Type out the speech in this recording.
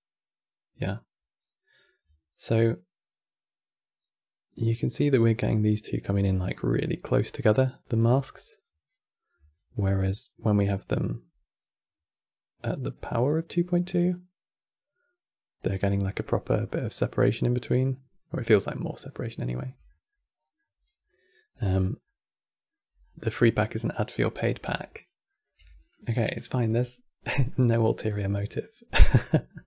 Yeah. So you can see that we're getting these two coming in like really close together, the masks. Whereas when we have them at the power of 2.2, they're getting like a proper bit of separation in between, or it feels like more separation anyway. The free pack is an ad for your paid pack. Okay, it's fine, there's no ulterior motive.